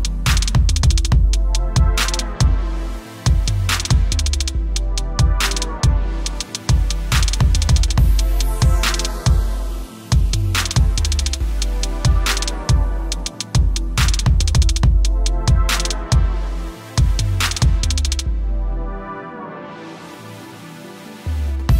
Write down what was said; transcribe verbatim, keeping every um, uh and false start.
(no speech)